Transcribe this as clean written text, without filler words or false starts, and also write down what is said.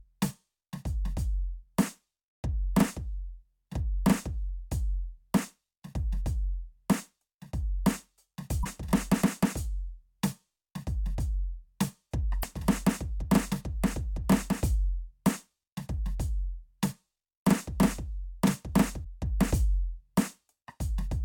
(no speech)